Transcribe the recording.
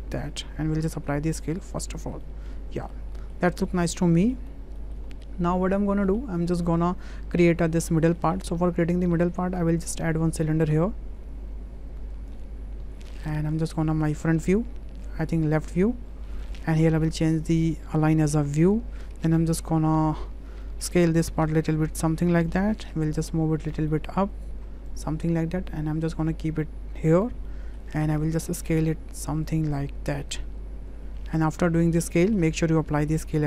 that, and we'll just apply the scale first of all. Yeah, that looks nice to me. Now what I'm gonna do, I'm just gonna create this middle part. So for creating the middle part, I will just add one cylinder here, and I'm just gonna my front view, I think left view, and here I will change the align as a view. Then I'm just gonna scale this part a little bit, something like that. We'll just move it a little bit up, something like that, and I'm just gonna keep it here, and I will just scale it something like that. And after doing the scale, make sure you apply the scale